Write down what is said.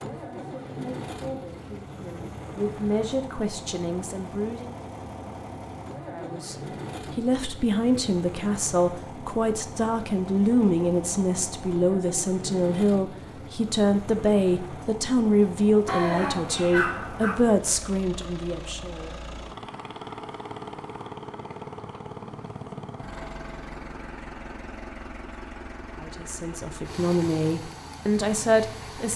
With measured questionings and brooding, he left behind him the castle, quite dark and looming in its nest below the Sentinel Hill. He turned the bay, the town revealed a light or two, a bird screamed on the ebb shore. I had a sense of ignominy, and I said,